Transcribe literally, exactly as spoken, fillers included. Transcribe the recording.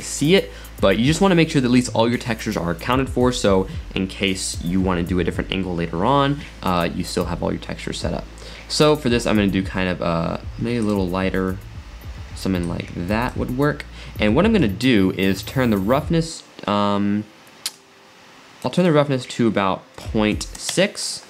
see it, but you just want to make sure that at least all your textures are accounted for, so in case you want to do a different angle later on, uh, you still have all your textures set up. So for this, I'm going to do kind of uh, maybe a little lighter, something like that would work. And what I'm going to do is turn the roughness, um, I'll turn the roughness to about zero point six,